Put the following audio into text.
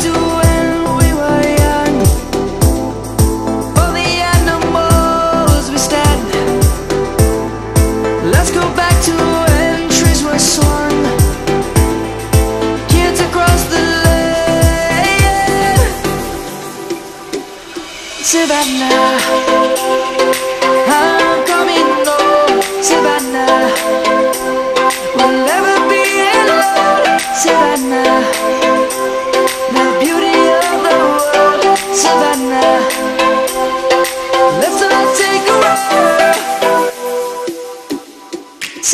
to when we were young. For the animals we stand. Let's go back to when trees were swung. Kids across the lane. Savannah, I'm coming home. Savannah, we'll never be alone. Savannah, the beauty of the world. Savannah, let's all take a ride.